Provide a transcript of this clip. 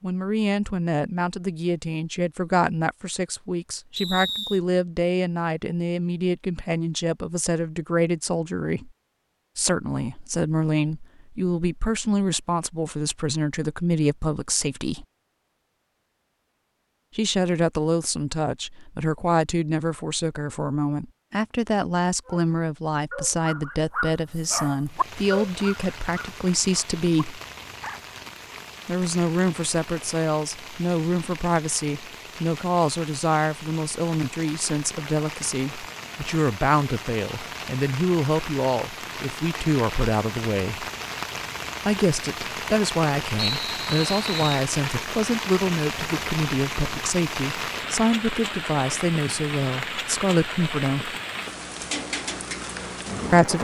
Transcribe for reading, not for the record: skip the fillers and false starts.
When Marie Antoinette mounted the guillotine, she had forgotten that for 6 weeks she practically lived day and night in the immediate companionship of a set of degraded soldiery. "Certainly," said Merlin. "You will be personally responsible for this prisoner to the Committee of Public Safety." She shuddered at the loathsome touch, but her quietude never forsook her for a moment. After that last glimmer of life beside the deathbed of his son, the old Duke had practically ceased to be. There was no room for separate cells, no room for privacy, no cause or desire for the most elementary sense of delicacy. But you are bound to fail, and then who will help you all, if we too are put out of the way? I guessed it. That is why I came. That is also why I sent a pleasant little note to the Committee of Public Safety, signed with the device they know so well, Scarlet Pimpernel. Rats of